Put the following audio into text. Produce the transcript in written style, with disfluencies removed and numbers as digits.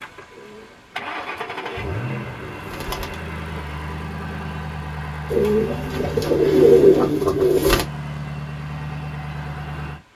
(no speech)